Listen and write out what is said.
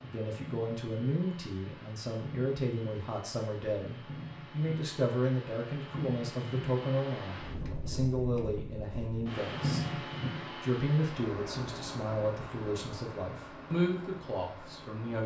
Again, if you go into immunity on some irritatingly hot summer day, you may discover in the darkened coolness of the Tokonoma a single lily in a hanging vase, dripping with dew that seems to smile at the foolishness of life. Move the cloths from the